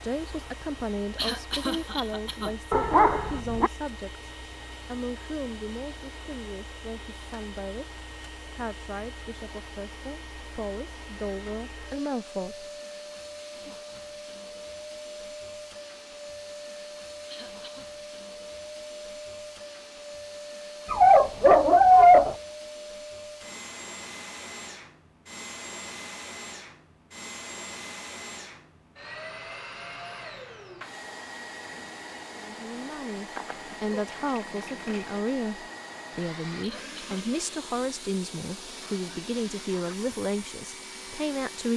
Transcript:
James was accompanied or specially followed by several of his own subjects, among whom the most distinguished were his son Berwick, Cartwright, Bishop of Chester, Powys, Dover, and Melfort. And that house was certainly a rear. The other knew, and Mr. Horace Dinsmore, who was beginning to feel a little anxious, came out to